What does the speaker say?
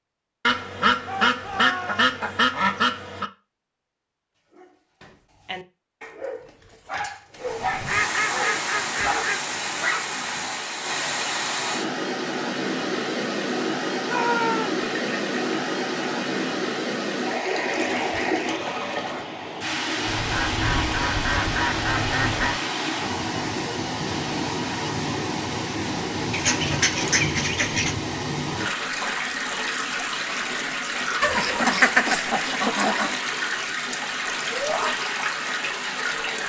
And